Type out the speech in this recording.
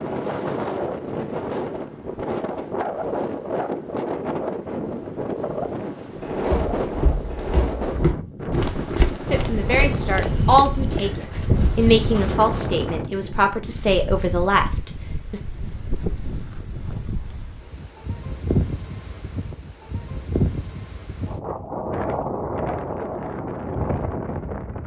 From the very start, all who take it. In making a false statement, it was proper to say over the left.